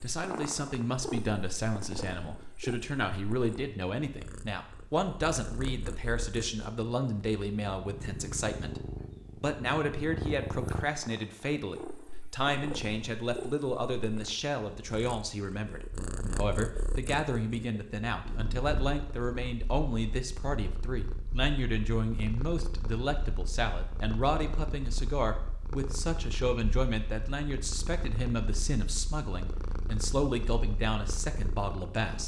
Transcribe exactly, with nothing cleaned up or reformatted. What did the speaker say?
Decidedly something must be done to silence this animal, should it turn out he really did know anything. Now, one doesn't read the Paris edition of the London Daily Mail with tense excitement. But now it appeared he had procrastinated fatally. Time and change had left little other than the shell of the Troyens he remembered. However, the gathering began to thin out, until at length there remained only this party of three. Lanyard enjoying a most delectable salad, and Roddy puffing a cigar with such a show of enjoyment that Lanyard suspected him of the sin of smuggling, and slowly gulping down a second bottle of Bass.